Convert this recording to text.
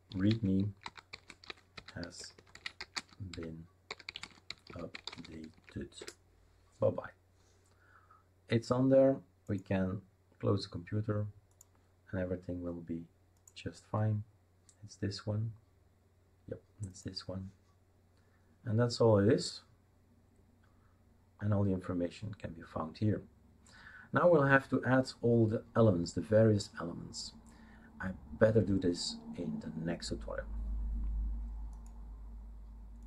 README has been updated. Bye-bye. It's on there. We can close the computer and everything will be just fine. It's this one. Yep, it's this one. And that's all it is. And all the information can be found here. Now we'll have to add all the elements, the various elements. I better do this in the next tutorial.